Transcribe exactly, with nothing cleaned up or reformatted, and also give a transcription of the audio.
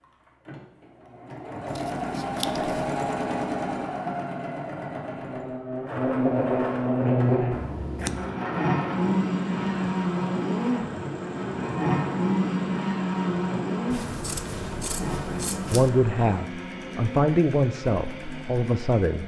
One would have, on finding oneself, all of a sudden,